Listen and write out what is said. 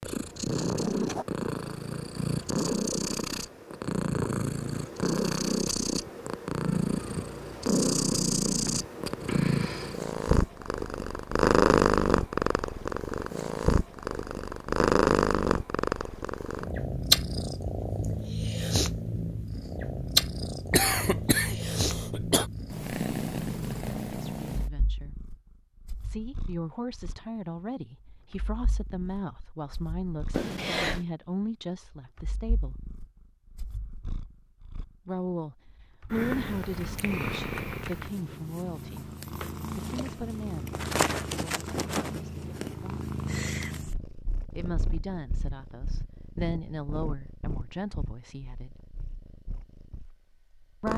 See, your horse is tired already. He froths at the mouth, whilst mine looks as though he had only just left the stable. Raoul, learn how to distinguish the king from royalty. The king is but a man. It must be done, said Athos. Then, in a lower and more gentle voice, he added,